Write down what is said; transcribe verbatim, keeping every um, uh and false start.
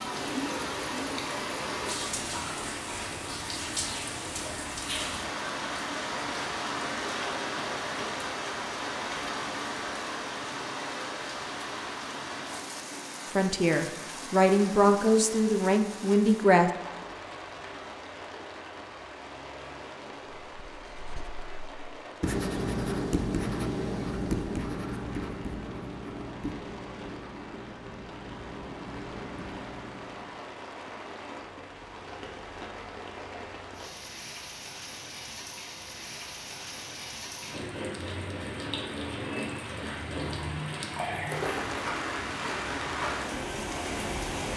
Frontier, riding broncos through the rank, windy grass.